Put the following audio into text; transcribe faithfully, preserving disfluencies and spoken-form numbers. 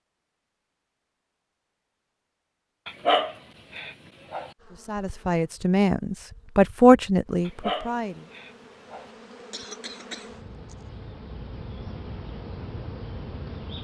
to satisfy its demands, but fortunately, propriety.